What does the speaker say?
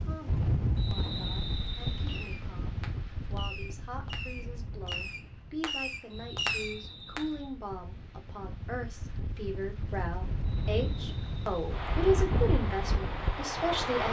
My God, and keep me calm while these hot breezes blow. Be like the night dew's cooling balm upon earth's fevered brow. H.O. It is a good investment, especially